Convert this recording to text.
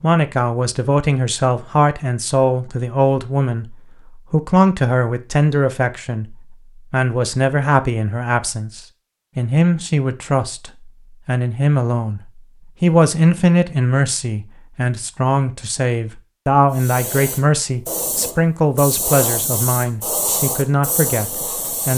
Monica was devoting herself heart and soul to the old woman, who clung to her with tender affection, and was never happy in her absence. In him she would trust, and in him alone. He was infinite in mercy, and strong to save. Thou, in thy great mercy, sprinkle those pleasures of mine she could not forget, and